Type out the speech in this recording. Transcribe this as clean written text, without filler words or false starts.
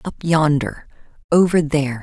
Up yonder, over there,